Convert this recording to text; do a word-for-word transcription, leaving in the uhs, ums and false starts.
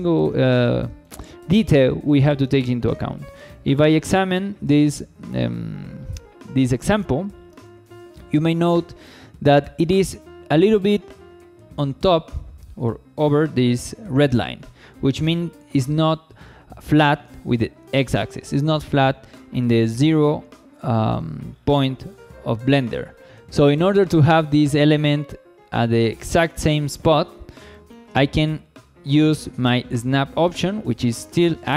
uh, detail we have to take into account. If I examine this, um, this example, you may note that it is a little bit on top or over this red line, which means it's not flat with the x-axis. It's not flat in the zero um, point of Blender. So in order to have this element at the exact same spot, I can use my snap option, which is still active.